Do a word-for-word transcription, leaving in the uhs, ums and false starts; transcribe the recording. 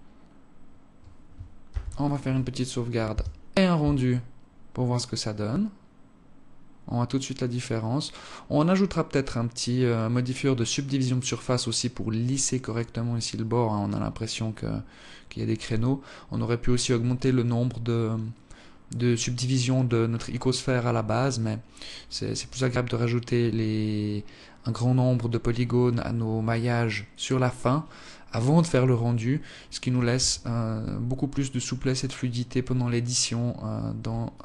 On va faire une petite sauvegarde et un rendu pour voir ce que ça donne. On voit tout de suite la différence. On ajoutera peut-être un petit euh, modifieur de subdivision de surface aussi pour lisser correctement ici le bord. Hein. On a l'impression que, qu'il y a des créneaux. On aurait pu aussi augmenter le nombre de, de subdivisions de notre icosphère à la base, mais c'est plus agréable de rajouter les, un grand nombre de polygones à nos maillages sur la fin, avant de faire le rendu, ce qui nous laisse euh, beaucoup plus de souplesse et de fluidité pendant l'édition euh, dans